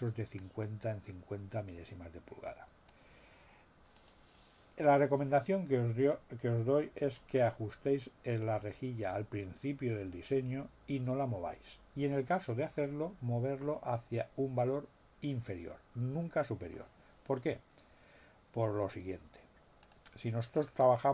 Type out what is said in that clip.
de 50 en 50 milésimas de pulgada. La recomendación que os doy es que ajustéis la rejilla al principio del diseño y no la mováis. Y en el caso de hacerlo, moverlo hacia un valor inferior, nunca superior. ¿Por qué? Por lo siguiente. Si nosotros trabajamos